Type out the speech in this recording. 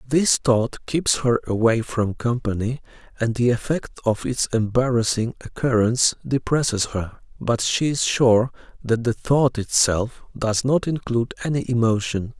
This thought keeps her away from company, and the effect of its embarrassing occurrence depresses her. But she is sure that the thought itself does not include any emotion.